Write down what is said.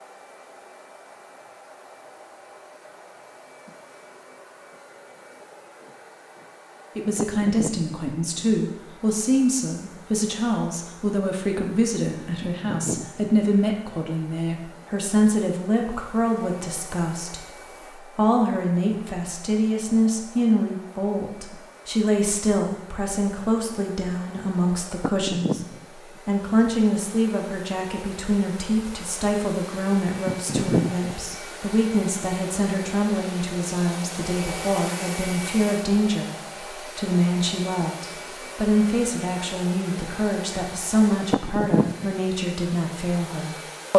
It was a clandestine acquaintance too, or seemed so, for Sir Charles, although a frequent visitor at her house, had never met Quadling there. Her sensitive lip curled with disgust. All her innate fastidiousness in revolt. She lay still, pressing closely down amongst the cushions, and clenching the sleeve of her jacket between her teeth to stifle the groan that rose to her lips. The weakness that had sent her trembling into his arms the day before had been fear of danger to the man she loved, but in the face of actual need, the courage that was so much a part of her nature did not fail her.